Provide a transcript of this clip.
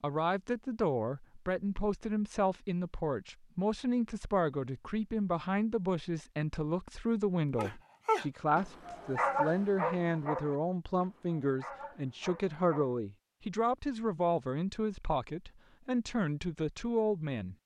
Arrived at the door, Breton posted himself in the porch, motioning to Spargo to creep in behind the bushes and to look through the window. She clasped the slender hand with her own plump fingers and shook it heartily. He dropped his revolver into his pocket and turned to the two old men.